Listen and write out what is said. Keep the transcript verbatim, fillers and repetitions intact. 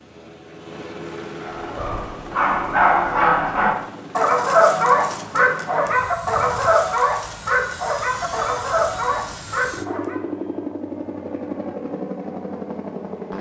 (no speech)